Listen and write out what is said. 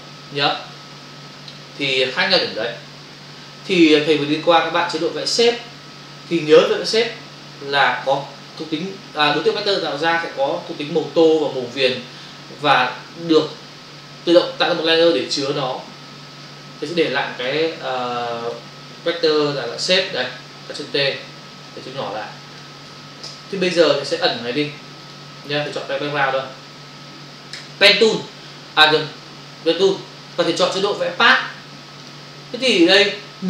nhá. Thì khác nhau điểm đấy. Thì thầy vừa đi qua các bạn chế độ vẽ xếp, thì nhớ về vẽ xếp là có thuộc tính đối tượng vector tạo ra sẽ có thuộc tính màu tô và màu viền, và được tự động tạo ra một layer để chứa nó. Thầy sẽ để lại cái vector là xếp đây, các chân T để chữ nhỏ lại. Thì bây giờ thầy sẽ ẩn này đi nha, thầy chọn cái background thôi, pen tool, pen tool, và thầy chọn chế độ vẽ path. Thế thì đây